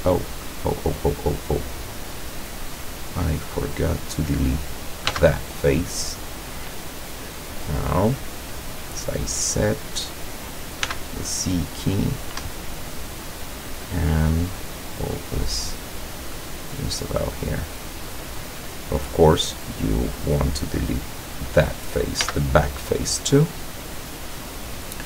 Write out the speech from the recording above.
Oh. I forgot to delete that face. Now, as I set the C key and focus just about here. Of course, you want to delete that face, the back face too.